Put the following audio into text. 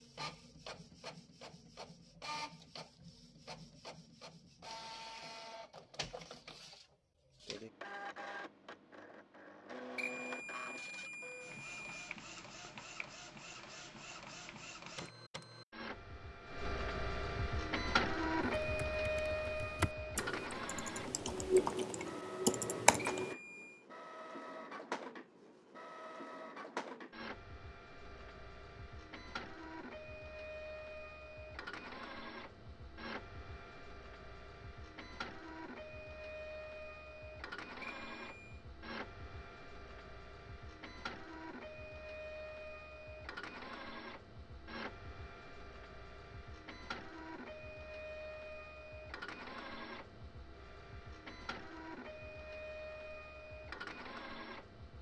(no speech)